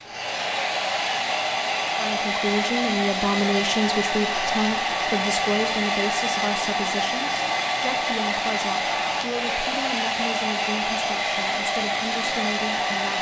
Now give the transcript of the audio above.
in conclusion in the abominations which we pretend to have disclosed on the basis of our suppositions yet the unpleasant we are repeating the mechanism of dream construction instead of understanding and